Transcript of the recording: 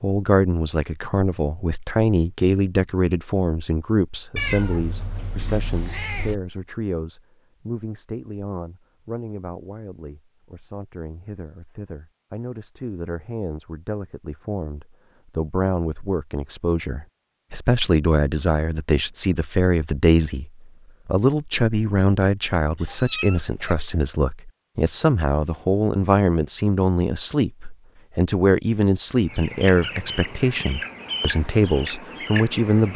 whole garden was like a carnival, with tiny, gaily decorated forms in groups, assemblies, processions, pairs or trios, moving stately on, running about wildly, or sauntering hither or thither. I noticed, too, that her hands were delicately formed, though brown with work and exposure. Especially do I desire that they should see the Fairy of the Daisy, a little chubby, round-eyed child with such innocent trust in his look. Yet somehow the whole environment seemed only asleep, and to wear even in sleep an air of expectation. Chairs and tables, from which even the